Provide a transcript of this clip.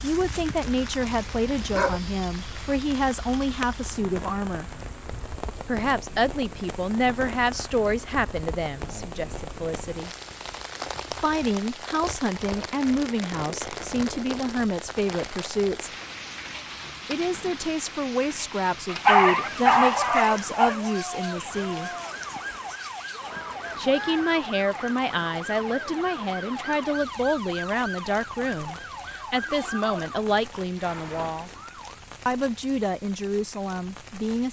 You would think that nature had played a joke on him, where he has only half a suit of armor. Perhaps ugly people never have stories happen to them, suggested Felicity. Fighting, house hunting, and moving house seem to be the hermit's favorite pursuits. It is their taste for waste scraps of food that makes crabs of use in the sea. Shaking my hair from my eyes, I lifted my head and tried to look boldly around the dark room. At this moment, a light gleamed on the wall. The tribe of Judah in Jerusalem, being